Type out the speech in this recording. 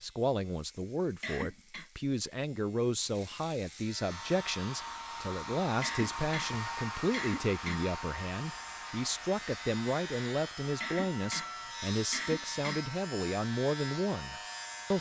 Squalling was the word for it. Pugh's anger rose so high at these objections, till at last, his passion completely taking the upper hand, he struck at them right and left in his blindness, and his stick sounded heavily on more than one.